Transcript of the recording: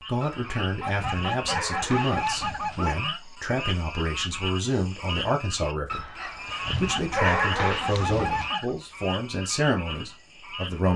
God returned after an absence of 2 months, when trapping operations were resumed on the Arkansas River, which they trapped until it froze over. Rules, forms, and ceremonies of the Roman